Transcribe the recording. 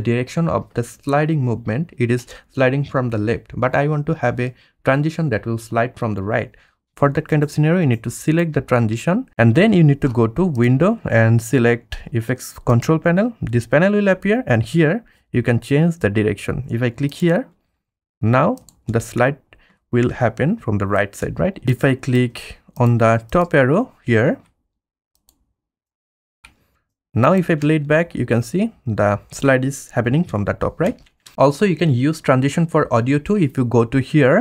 direction of the sliding movement, it is sliding from the left, but I want to have a transition that will slide from the right. For that kind of scenario, you need to select the transition and then you need to go to window and select effects control panel. This panel will appear and here you can change the direction. If I click here, now the slide will happen from the right side, right? If I click on the top arrow here, now if I play it back, you can see the slide is happening from the top, right? Also, you can use transition for audio too. If you go to here